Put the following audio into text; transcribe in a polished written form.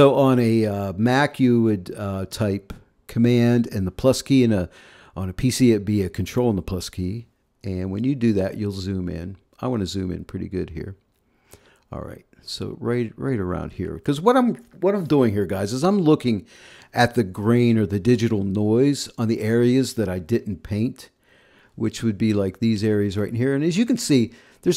So on a Mac, you would type Command and the plus key, and on a PC it'd be a Control and the plus key. And when you do that, you'll zoom in. I want to zoom in pretty good here. All right, so right around here, because what I'm doing here, guys, is I'm looking at the grain or the digital noise on the areas that I didn't paint, which would be like these areas right in here. And as you can see, there's